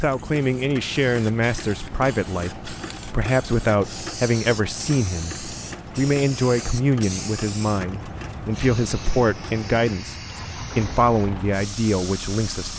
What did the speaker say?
without claiming any share in the Master's private life, perhaps without having ever seen him, we may enjoy communion with his mind and feel his support and guidance in following the ideal which links us